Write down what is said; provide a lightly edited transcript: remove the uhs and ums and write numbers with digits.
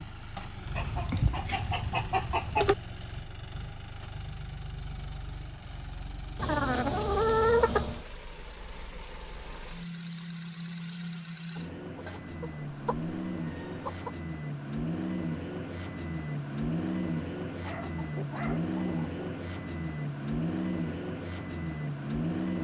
(no speech)